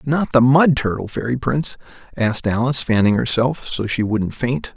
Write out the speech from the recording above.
"Not the mud turtle, Fairy Prince?" asked Alice, fanning herself so she wouldn't faint.